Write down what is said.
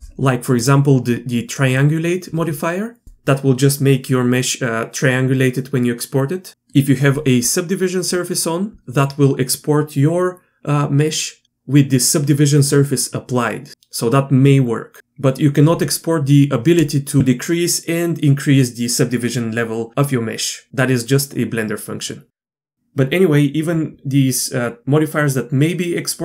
like for example the triangulate modifier that will just make your mesh triangulated when you export it. If you have a subdivision surface on, that will export your mesh with the subdivision surface applied. So that may work. But you cannot export the ability to decrease and increase the subdivision level of your mesh. That is just a Blender function. But anyway, even these modifiers that may be exported